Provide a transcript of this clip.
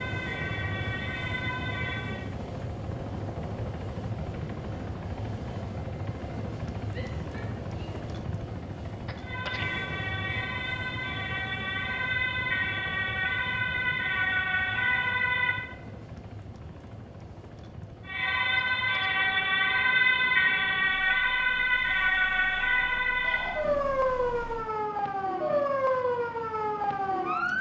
(no speech)